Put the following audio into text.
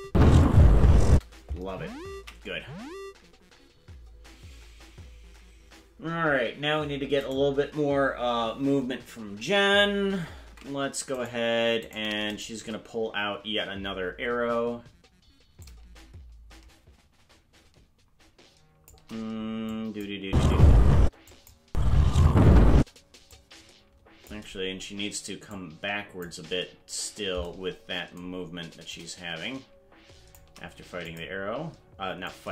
Love it. Good. Alright, now we need to get a little bit more movement from Jen. Let's go ahead and she's going to pull out yet another arrow. Actually, and she needs to come backwards a bit still with that movement that she's having after fighting the arrow. Not fighting.